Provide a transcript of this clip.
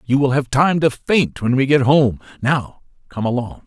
You will have time to faint when we get home. Now, come along."